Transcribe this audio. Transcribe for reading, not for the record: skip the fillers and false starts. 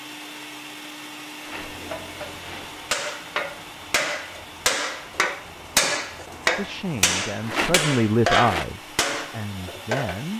Ashamed and suddenly lit eyes, and then...